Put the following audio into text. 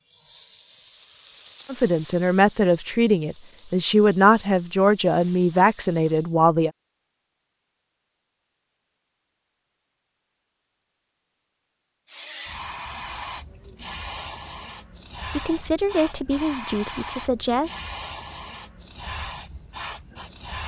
confidence in her method of treating it that she would not have Georgia and me vaccinated while the He considered it to be his duty to suggest